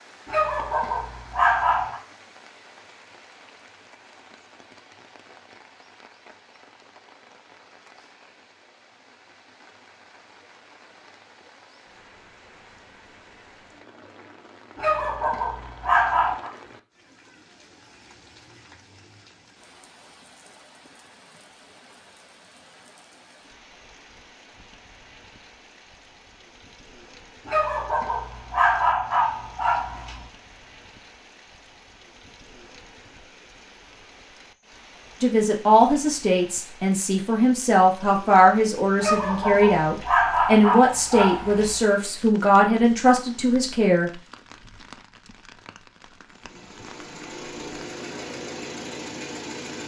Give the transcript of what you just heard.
To visit all his estates and see for himself how far his orders had been carried out, and in what state were the serfs whom God had entrusted to his care.